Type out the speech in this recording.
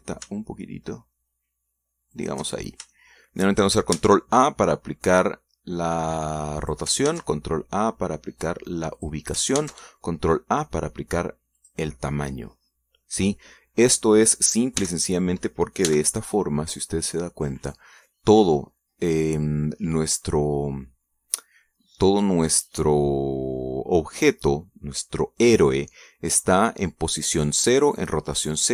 Está un poquitito, digamos ahí. Nuevamente vamos a hacer control A para aplicar la rotación, control A para aplicar la ubicación, control A para aplicar el tamaño. ¿Sí? Esto es simple y sencillamente porque de esta forma, si usted se da cuenta, todo nuestro objeto, nuestro héroe, está en posición 0, en rotación 0.